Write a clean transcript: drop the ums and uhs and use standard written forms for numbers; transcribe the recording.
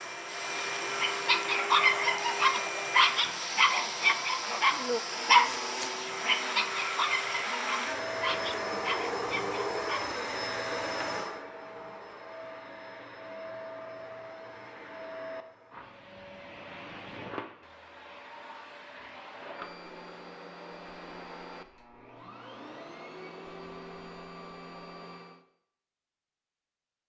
Look.